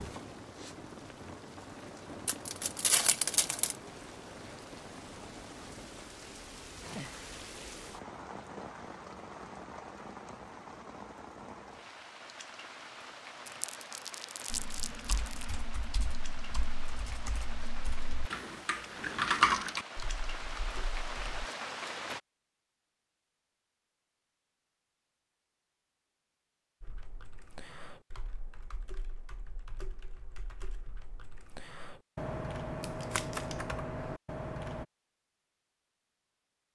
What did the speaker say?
(no speech)